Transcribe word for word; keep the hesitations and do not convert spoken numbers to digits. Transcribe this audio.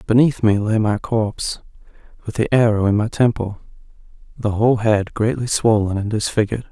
Beneath me lay my corpse, with the arrow in my temple, the whole head greatly swollen and disfigured.